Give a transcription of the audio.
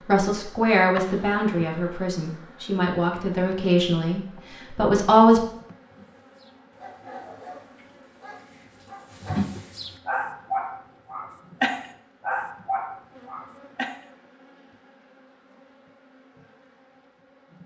Russell Square was the boundary of her prison. She might walk thither occasionally, but was always